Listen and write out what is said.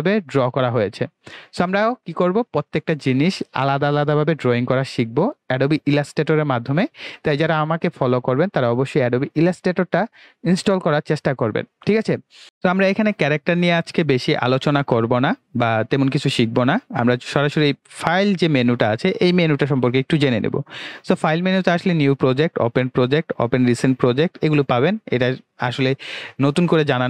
Draw করা হয়েছে। So আমরাও কি করব, প্রত্যেকটা জিনিস আলাদা আলাদাভাবে ড্রয়িং করা শিখব অ্যাডোবি ইলাস্ট্রেটরের মাধ্যমে। তাই যারা আমাকে ফলো করবেন তারা অবশ্যই অ্যাডোবি ইলাস্ট্রেটরটা ইনস্টল করার চেষ্টা করবেন, ঠিক আছে? তো আমরা এখানে ক্যারেক্টার নিয়ে আজকে বেশি আলোচনা করব না বা তেমন কিছু শিখব না। আমরা সরাসরি ফাইল যে মেনুটা আছে এই মেনুটা সম্পর্কে একটু জেনে নেব। সো ফাইল মেনুতে আসলে new project, open recent project এগুলো পাবেন। এটা আসলে নতুন করে জানানো